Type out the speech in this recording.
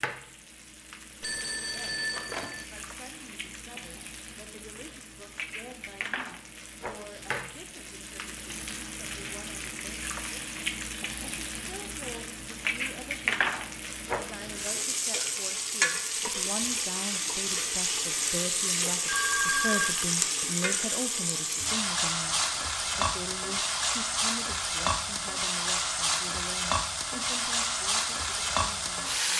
One down-faded brush was dirty and ragged. The furs had been, and lace had also made its fingers on them. The daughter was too timid to dress and hide on the rocks and through the rain, and sometimes walked into the